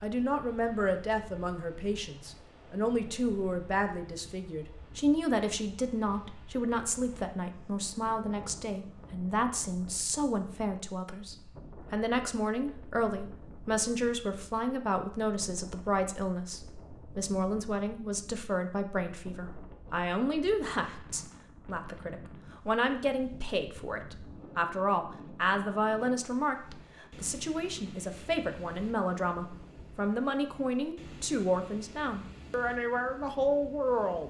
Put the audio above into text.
I do not remember a death among her patients, and only 2 who were badly disfigured. She knew that if she did not, she would not sleep that night, nor smile the next day, and that seemed so unfair to others. And the next morning, early, messengers were flying about with notices of the bride's illness. Miss Moreland's wedding was deferred by brain fever. "I only do that," laughed the critic, "when I'm getting paid for it. After all, as the violinist remarked, the situation is a favorite one in melodrama, from the money coining 2 orphans down." "Or anywhere in the whole world,"